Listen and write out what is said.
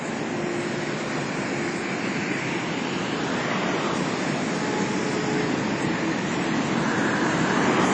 (no speech)